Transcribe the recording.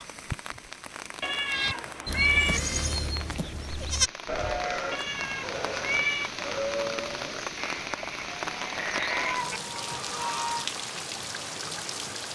(no speech)